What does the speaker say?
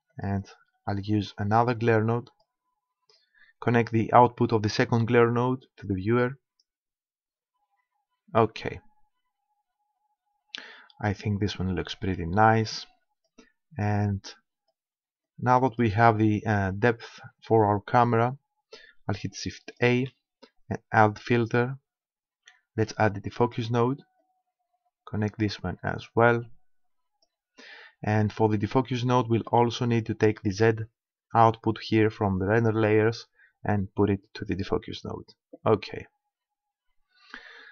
and I'll use another glare node, connect the output of the second glare node to the viewer. Okay, I think this one looks pretty nice. And now that we have the depth for our camera, I'll hit Shift A and add filter. Let's add the defocus node, connect this one as well. And for the defocus node, we'll also need to take the Z output here from the render layers and put it to the defocus node. Okay.